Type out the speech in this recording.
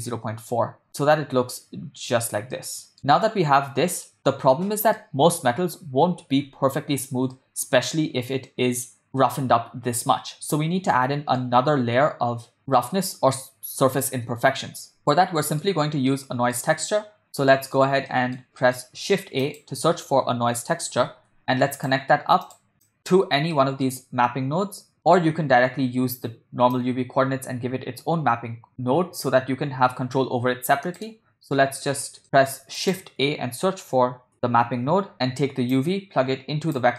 0.4 so that it looks just like this. Now that we have this, the problem is that most metals won't be perfectly smooth, especially if it is roughened up this much. So we need to add in another layer of roughness or surface imperfections. For that, we're simply going to use a noise texture. So let's go ahead and press Shift A to search for a noise texture, and let's connect that up to any one of these mapping nodes, or you can directly use the normal UV coordinates and give it its own mapping node so that you can have control over it separately. So let's just press Shift A and search for the mapping node and take the UV, plug it into the vector